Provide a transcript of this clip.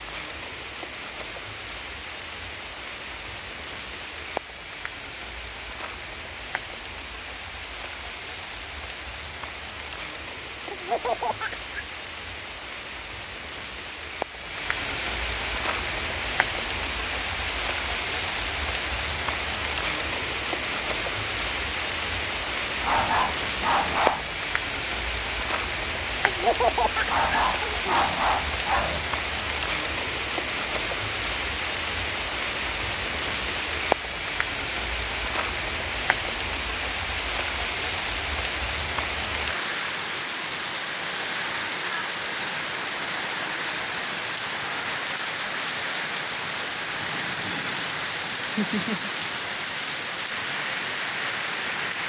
(no speech)